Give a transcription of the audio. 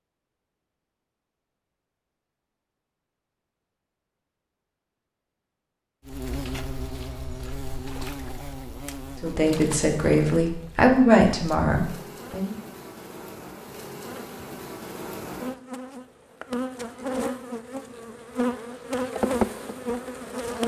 So David said gravely, "I will write tomorrow."